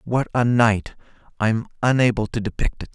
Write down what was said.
What a night! I'm unable to depict it.